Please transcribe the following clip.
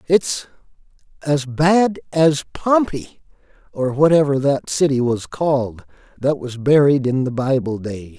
It's as bad as Pompeii, or whatever that city was called that was buried in the Bible day.